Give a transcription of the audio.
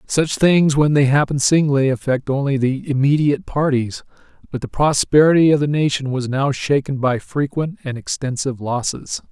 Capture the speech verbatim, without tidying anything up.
Such things, when they happen singly, affect only the immediate parties, but the prosperity of the nation was now shaken by frequent and extensive losses.